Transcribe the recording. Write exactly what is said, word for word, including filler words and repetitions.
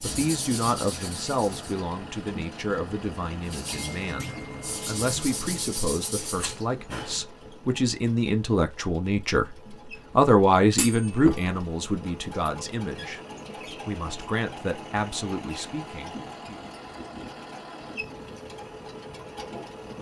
but these do not of themselves belong to the nature of the divine image in man, unless we presuppose the first likeness, which is in the intellectual nature. Otherwise, even brute animals would be to God's image. We must grant that, absolutely speaking,